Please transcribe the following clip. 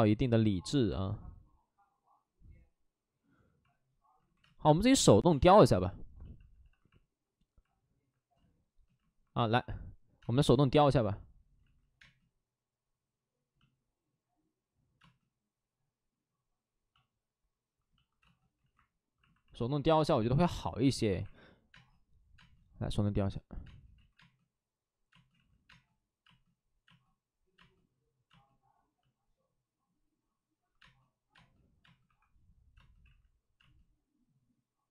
一定的理智啊。好，我们自己手动雕一下吧。啊，来，我们手动雕一下吧。手动雕一下，我觉得会好一些。来，手动雕一下。